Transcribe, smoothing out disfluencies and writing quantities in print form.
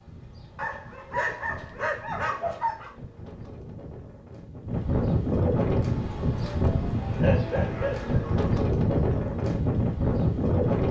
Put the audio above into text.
(no speech)